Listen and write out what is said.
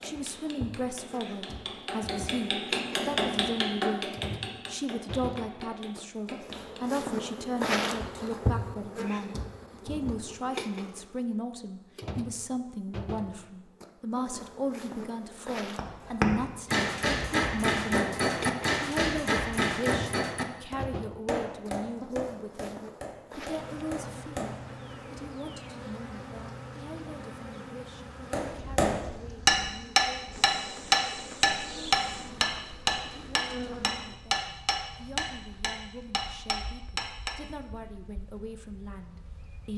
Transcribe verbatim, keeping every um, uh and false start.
She was swimming breast forward, as was he, but that was his only way. She with a dog-like paddling stroke, and often she turned her head to look backward at the man. It came most strikingly in spring and autumn. He was something wonderful. The mast had already begun to fall, and in that state, he came up the mast. He held over from the wish to carry her away to a new home with him. But there arose a fear that he wanted to know her well. He held over from the wish to carry her away to a new home. The young and the young woman of Shell people did not worry when away from land.